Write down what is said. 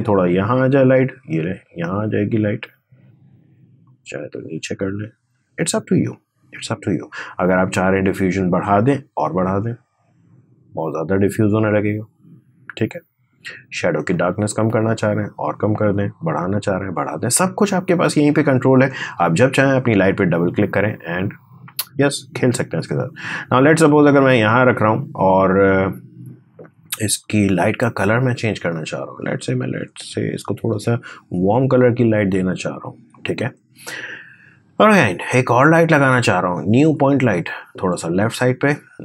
थोड़ा यहाँ आ जाए लाइट, ये ले यहाँ आ जाएगी लाइट, चाहे तो नीचे कर लें, it's up to you, it's up to you. अगर आप चाह रहे हैं डिफ्यूजन बढ़ा दें और बढ़ा दें, बहुत ज़्यादा डिफ्यूज होने लगेगा, ठीक है। शेडो की डार्कनेस कम करना चाह रहे हैं और कम कर दें, बढ़ाना चाह रहे हैं बढ़ा दें, सब कुछ आपके पास यहीं पे कंट्रोल है। आप जब चाहें अपनी लाइट पे डबल क्लिक करें एंड यस खेल सकते हैं इसके साथ। नाउ लेट्स सपोज अगर मैं यहाँ रख रहा हूँ और इसकी लाइट का कलर मैं चेंज करना चाह रहा हूँ, लेट्स से इसको थोड़ा सा वार्म कलर की लाइट देना चाह रहा हूँ, ठीक है। और एक और लाइट लगाना चाह रहा हूँ, न्यू पॉइंट लाइट, थोड़ा सा लेफ्ट साइड पे